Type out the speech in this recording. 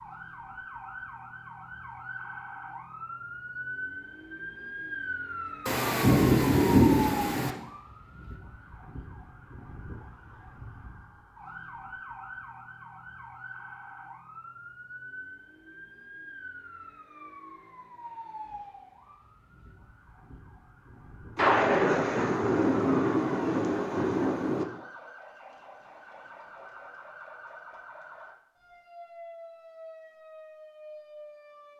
(no speech)